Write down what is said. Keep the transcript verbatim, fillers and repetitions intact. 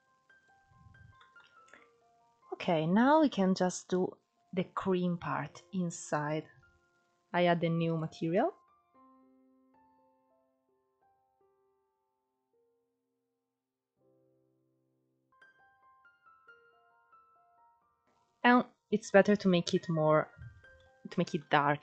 Okay, now we can just do the cream part inside. I add a new material. And it's better to make it more, to make it dark.